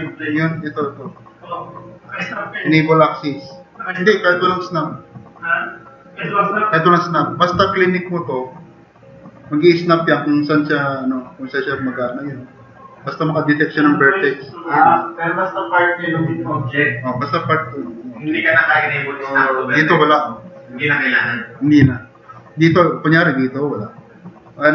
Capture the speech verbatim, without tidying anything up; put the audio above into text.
Yun, ito, ito. Enable access. Hindi, kahit walang snap. Kahit walang snap. Basta clinic mo to, mag-i-snap yan kung saan siya, ano, kung saan siya mag-ano yun. Basta makadetect siya ng vertex. Ah, pero basta part yung object. Oh, basta part. Hindi ka naka-enable snap to vertex. Dito wala. Hindi na kailangan. Hindi na. Dito, kunyari dito, wala.